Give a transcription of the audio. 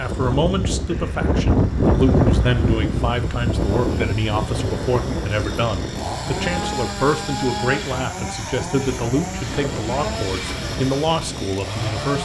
After a moment's stupefaction, Luke was then doing 5 times the work that any officer before him had ever done. The Chancellor burst into a great laugh and suggested that the Luke should take the law course in the law school of the university.